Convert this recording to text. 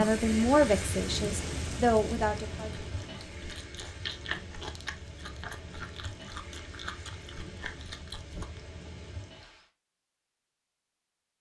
never been more vexatious, though without departure.